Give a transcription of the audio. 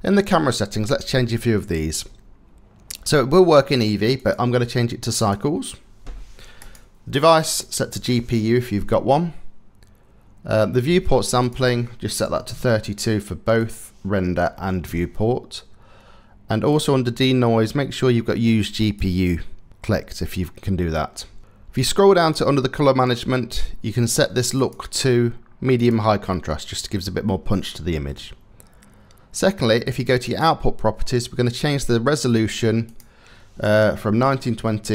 In the camera settings, let's change a few of these. So it will work in Eevee, but I'm going to change it to cycles. Device set to GPU if you've got one. The viewport sampling, just set that to 32 for both render and viewport. And also under denoise, make sure you've got use GPU clicked if you can do that. If you scroll down to under the color management, you can set this look to medium high contrast, just gives a bit more punch to the image. Secondly, if you go to your output properties, we're going to change the resolution from 1920